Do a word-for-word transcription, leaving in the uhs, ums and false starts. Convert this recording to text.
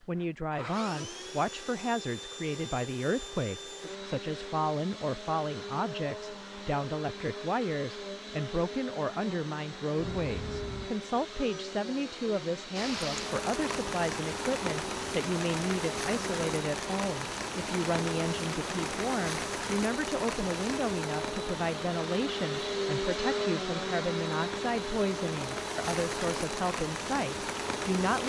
When you drive on, watch for hazards created by the earthquake, such as fallen or falling objects, downed electric wires, and broken or undermined roadways. Consult page seventy-two of this handbook for other supplies and equipment that you may need if isolated at home. If you run the engine to keep warm, remember to open a window enough to provide ventilation and protect you from carbon monoxide poisoning or other source of health in sight. Do not